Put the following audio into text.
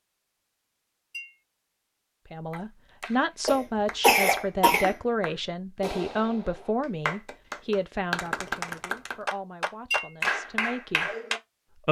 Pamela, not so much as for that declaration that he owned before me, he had found opportunity for all my watchfulness to make you.